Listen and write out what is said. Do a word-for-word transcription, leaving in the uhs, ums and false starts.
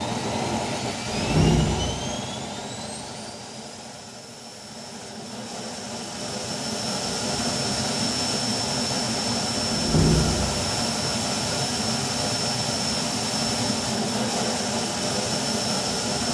(no speech)